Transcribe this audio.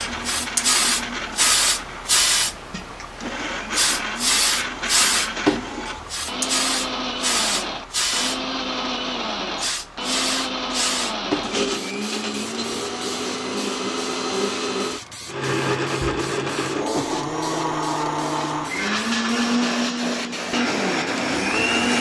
(no speech)